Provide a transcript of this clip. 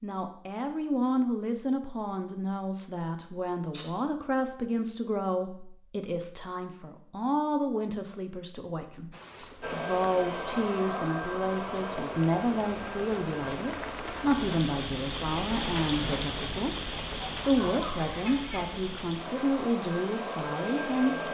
Now everyone who lives in a pond knows that when the watercress begins to grow, it is time for all the winter sleepers to awaken. Those tears and embraces was never very clearly related, not even by Gilliflower and Bitterflickle, who were present but who considerately drew aside and